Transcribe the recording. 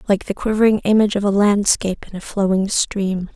like the quivering image of a landscape in a flowing stream.